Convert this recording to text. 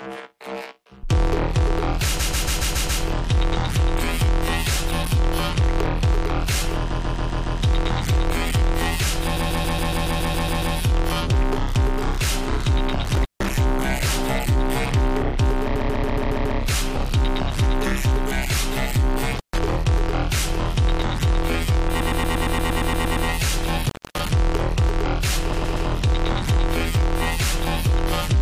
(no speech)